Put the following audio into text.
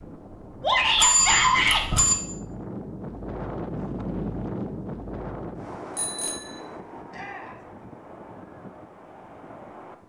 What are you